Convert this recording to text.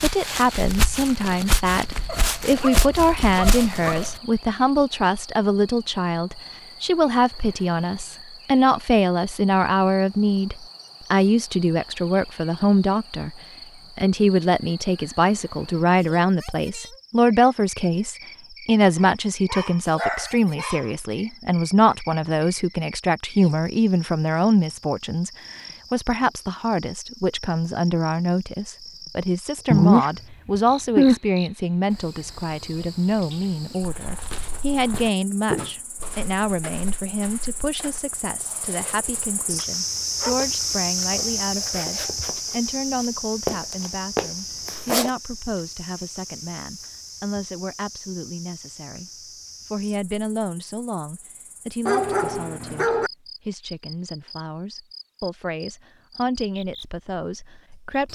But it happens sometimes that, if we put our hand in hers with the humble trust of a little child, she will have pity on us, and not fail us in our hour of need. I used to do extra work for the home doctor, and he would let me take his bicycle to ride around the place. Lord Belpher's case, inasmuch as he took himself extremely seriously, and was not one of those who can extract humour even from their own misfortunes, was perhaps the hardest which comes under our notice. But his sister Maud was also experiencing mental disquietude of no mean order. He had gained much. It now remained for him to push his success to the happy conclusion. George sprang lightly out of bed and turned on the cold tap in the bathroom. He did not propose to have a second man, unless it were absolutely necessary, for he had been alone so long that he loved the solitude. His chickens and flowers, full phrase, haunting in its pathos, crept